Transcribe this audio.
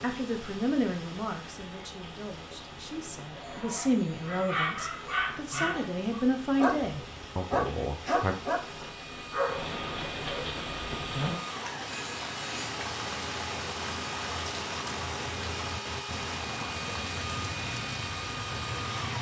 After the preliminary remarks in which he indulged, she said, with seeming irrelevance, that Saturday had been a fine day.